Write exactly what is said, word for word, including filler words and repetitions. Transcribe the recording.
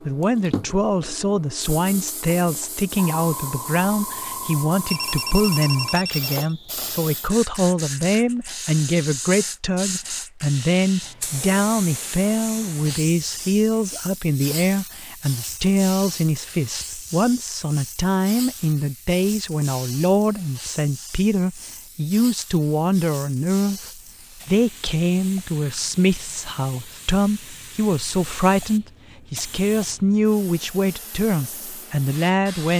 But when the troll saw the swine's tail sticking out of the ground, he wanted to pull them back again, so he caught hold of them and gave a great tug, and then down he fell with his heels up in the air and the tails in his fist. Once on a time, in the days when our Lord and Saint Peter used to wander on earth, they came to a smith's house. Tom, he was so frightened, he scarce knew which way to turn, and the lad went